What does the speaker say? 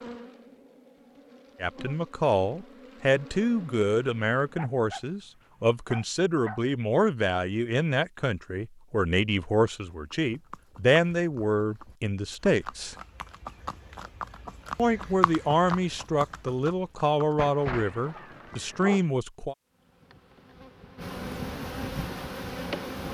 Captain McCall had 2 good American horses of considerably more value in that country, where native horses were cheap, than they were in the States. The point where the Army struck the Little Colorado River, the stream was quite